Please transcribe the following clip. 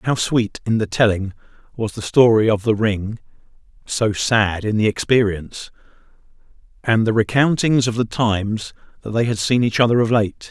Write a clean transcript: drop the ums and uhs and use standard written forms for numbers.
How sweet in the telling was the story of the ring, so sad in the experience, and the recountings of the times that they had seen each other of late.